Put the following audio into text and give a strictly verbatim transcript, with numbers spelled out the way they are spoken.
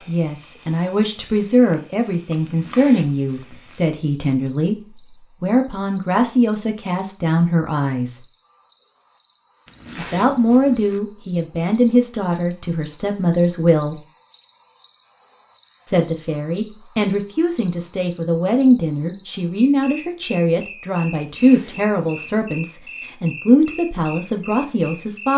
"Yes, and I wish to preserve everything concerning you," said he tenderly. Whereupon Graciosa cast down her eyes. Without more ado he abandoned his daughter to her stepmother's will. Said the Fairy, and refusing to stay for the wedding dinner, she remounted her chariot, drawn by two terrible serpents, and flew to the palace of Graciosa's father.